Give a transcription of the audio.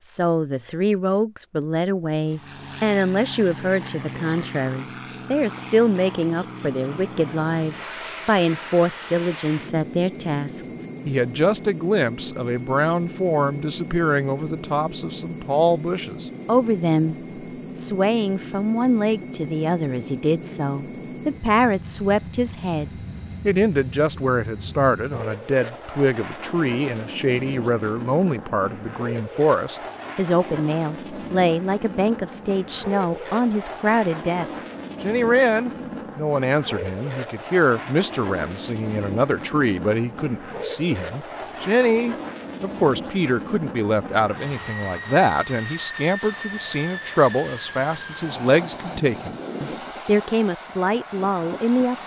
So the 3 rogues were led away, and unless you have heard to the contrary, they are still making up for their wicked lives by enforced diligence at their tasks. He had just a glimpse of a brown form disappearing over the tops of some tall bushes. Over them, swaying from one leg to the other as he did so, the parrot swept his head. It ended just where it had started, on a dead twig of a tree in a shady, rather lonely part of the green forest. His open mail lay like a bank of stage snow on his crowded desk. "Jenny Wren!" No one answered him. He could hear Mr. Wren singing in another tree, but he couldn't see him. "Jenny!" Of course, Peter couldn't be left out of anything like that, and he scampered for the scene of trouble as fast as his legs could take him. There came a slight lull in the